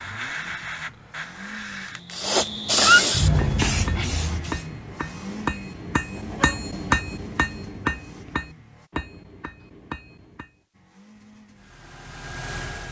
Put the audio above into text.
(no speech)